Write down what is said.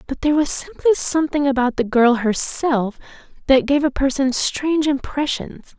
but there was simply something about the girl herself that gave a person strange impressions.